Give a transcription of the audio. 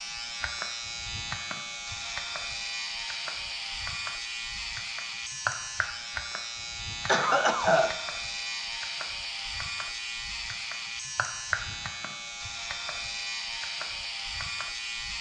(no speech)